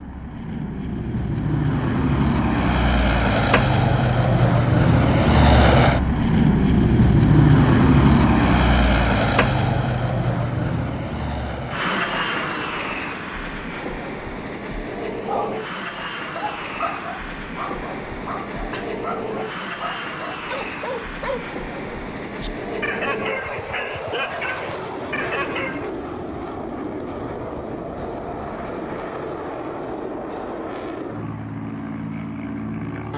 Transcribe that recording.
(no speech)